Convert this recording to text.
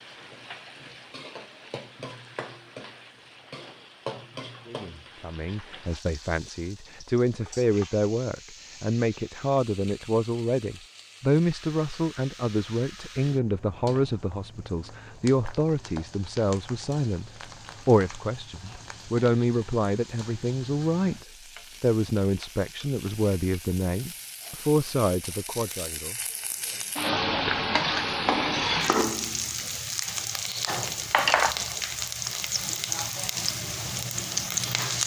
Coming, as they fancied, to interfere with their work and make it harder than it was already. Though Mr. Russell and others wrote to England of the horrors of the hospitals, the authorities themselves were silent, or if questioned, would only reply that everything's all right. There was no inspection that was worthy of the name. 4 sides of a quadrangle.